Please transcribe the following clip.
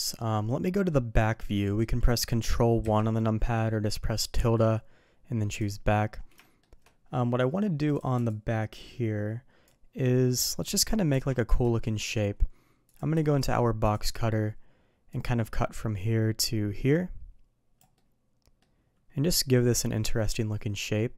Let me go to the back view. We can press Control 1 on the numpad or just press tilde and then choose back. What I want to do on the back here is let's just kind of make like a cool looking shape. I'm going to go into our box cutter and kind of cut from here to here and just give this an interesting looking shape.